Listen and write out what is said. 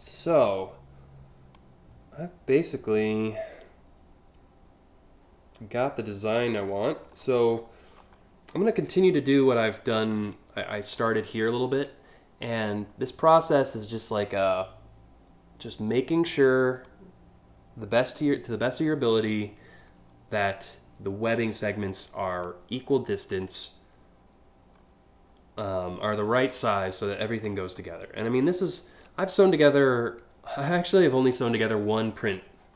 So I've basically got the design I want. So I'm going to continue to do what I've done. I started here a little bit, and this process is just like just making sure to the best of your ability that the webbing segments are equal distance, are the right size so that everything goes together. And I mean, I actually have only sewn together one print